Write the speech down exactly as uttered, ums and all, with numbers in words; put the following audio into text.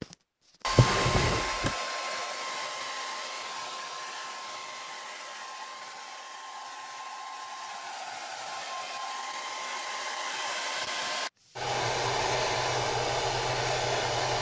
(no speech)